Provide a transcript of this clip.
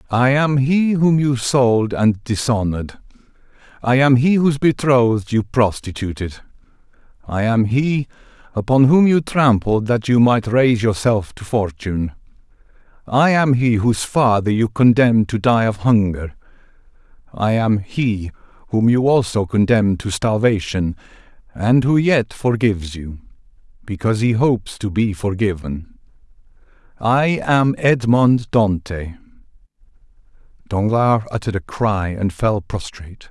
I am he whom you sold and dishonored. I am he whose betrothed you prostituted. I am he upon whom you trampled that you might raise yourself to fortune. I am he whose father you condemned to die of hunger. I am he whom you also condemned to starvation, and who yet forgives you, because he hopes to be forgiven. I am Edmond Dante." Danglars uttered a cry and fell prostrate.